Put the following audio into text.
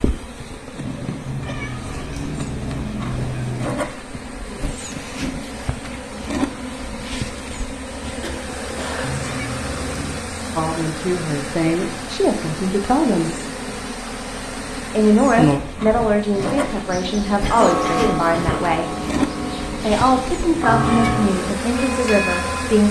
Call them to her, saying she has something to tell them. In the North, metallurgy and food preparation have always been combined that way. They all put themselves in their canoes and entered the river, being